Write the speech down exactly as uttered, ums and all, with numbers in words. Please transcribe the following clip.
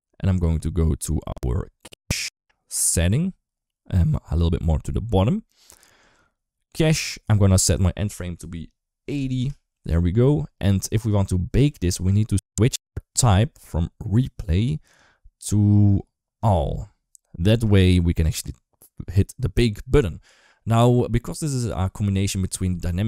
and I'm going to go to our cache setting, um, a little bit more to the bottom. Cache, I'm going to set my end frame to be eighty. There we go. And if we want to bake this, we need to switch our type from replay to all. That way we can actually hit the bake button. Now, because this is a combination between dynamic